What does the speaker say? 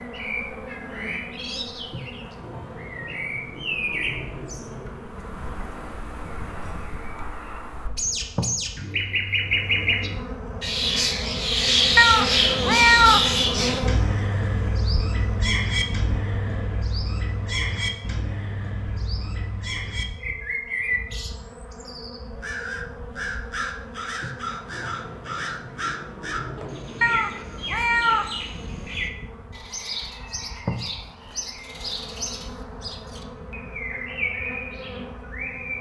(no speech)